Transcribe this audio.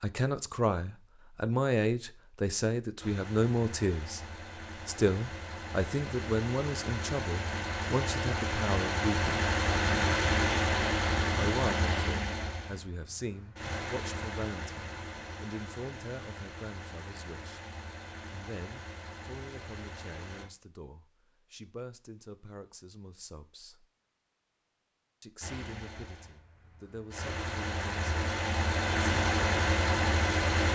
I cannot cry. At my age, they say that we have no more tears. Still, I think that when one is in trouble, one should have the power of weeping. Marwa, therefore, as we have seen, watched for Valentine, and informed her of her grandfather's wish. And then, falling upon the chair nearest the door, she burst into a paroxysm of sobs, which exceeded rapidity, that there was such a